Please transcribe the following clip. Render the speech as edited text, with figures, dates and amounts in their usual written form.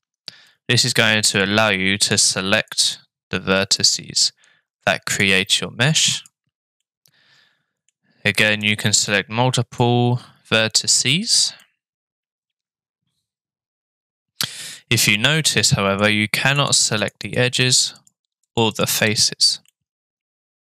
This is going to allow you to select the vertices that create your mesh. Again, you can select multiple vertices. If you notice, however, you cannot select the edges or the faces.